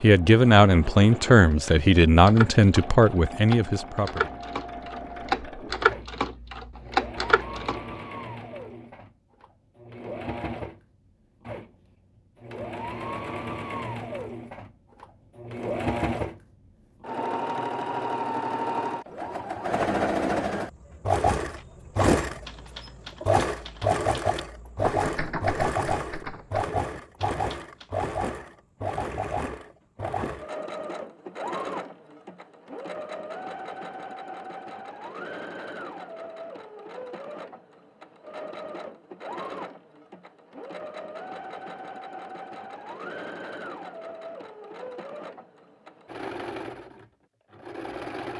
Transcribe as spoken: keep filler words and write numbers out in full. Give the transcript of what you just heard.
He had given out in plain terms that he did not intend to part with any of his property.